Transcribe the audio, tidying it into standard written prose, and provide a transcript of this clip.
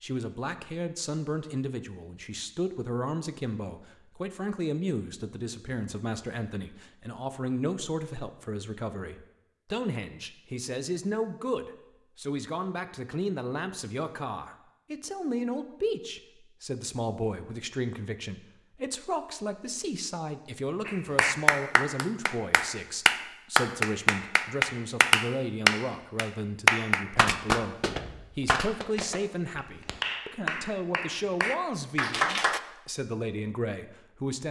She was a black-haired, sunburnt individual, and she stood with her arms akimbo, quite frankly amused at the disappearance of Master Anthony, and offering no sort of help for his recovery. "Stonehenge, he says, is no good, so he's gone back to clean the lamps of your car." "It's only an old beach," said the small boy with extreme conviction. "It's rocks like the seaside." "If you're looking for a small, resolute boy of 6, said Sir Richmond, addressing himself to the lady on the rock rather than to the angry parent below, "he's perfectly safe and happy." "You can't tell what the show was, Vivian," said the lady in grey, who was standing